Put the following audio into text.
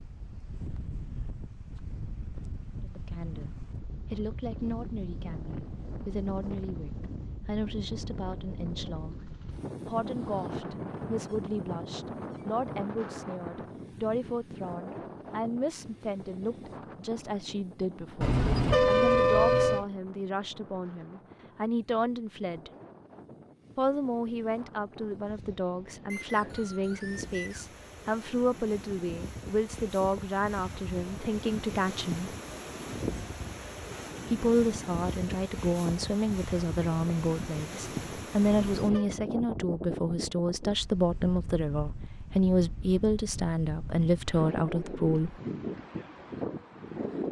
The candle. It looked like an ordinary candle, with an ordinary wick, and it was just about an inch long. Horton coughed, Miss Woodley blushed, Lord Elmwood sneered, Dorriforth frowned, and Miss Fenton looked just as she did before. And when the dogs saw him, they rushed upon him, and he turned and fled. Furthermore, he went up to one of the dogs and flapped his wings in his face, and flew up a little way, whilst the dog ran after him, thinking to catch him. He pulled his heart and tried to go on swimming with his other arm and both legs, and then it was only a second or two before his toes touched the bottom of the river, and he was able to stand up and lift her out of the pool.